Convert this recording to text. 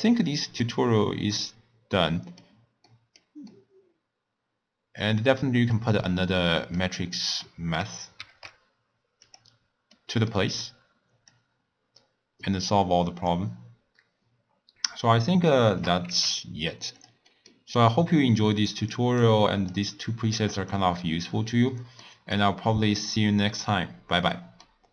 think this tutorial is done. And definitely you can put another matrix math to the place and solve all the problem. So I think that's it. So I hope you enjoyed this tutorial, and these two presets are kind of useful to you, and I'll probably see you next time. Bye bye.